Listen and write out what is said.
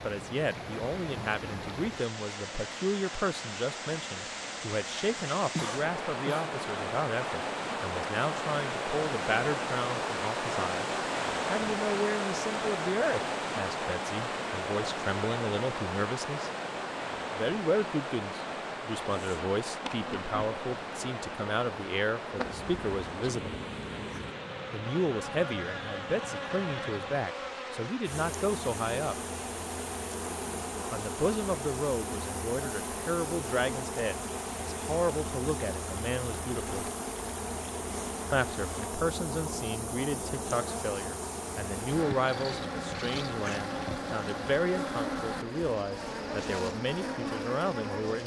But as yet, the only inhabitant to greet them was the peculiar person just mentioned, who had shaken off the grasp of the officers without effort, and was now trying to pull the battered crown from off his eyes. "How do you know we're in the center of the earth?" asked Betsy, her voice trembling a little through nervousness. "Very well, Goodkins," responded a voice, deep and powerful, that seemed to come out of the air, for the speaker was invisible. The mule was heavier and had Betsy clinging to his back, so he did not go so high up. On the bosom of the robe was embroidered a terrible dragon's head. It was horrible to look at it. The man was beautiful. Laughter from persons unseen greeted Tik-Tok's failure, and the new arrivals of the strange land found it very uncomfortable to realize that there were many creatures around them who were